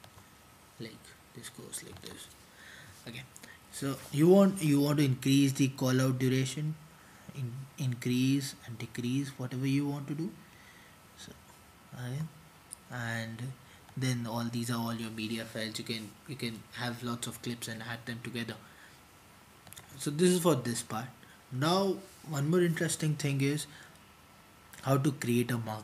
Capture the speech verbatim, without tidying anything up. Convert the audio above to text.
like this goes like this. Okay, so you want you want to increase the call out duration, in, increase and decrease, whatever you want to do. So okay, and then all these are all your media files. You can you can have lots of clips and add them together. So this is for this part. Now one more interesting thing is how to create a mark.